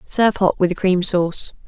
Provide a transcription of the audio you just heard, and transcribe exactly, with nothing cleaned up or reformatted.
Serve hot with a cream sauce.